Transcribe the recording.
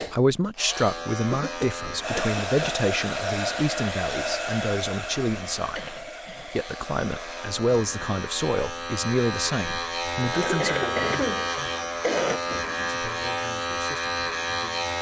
I was much struck with the marked difference between the vegetation of these eastern valleys and those on the Chilean side. Yet the climate, as well as the kind of soil, is nearly the same, and the difference